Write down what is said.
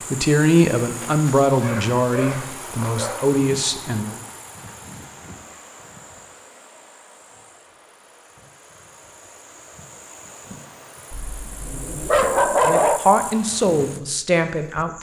The tyranny of an unbridled majority, the most odious and heart and soul for stamping out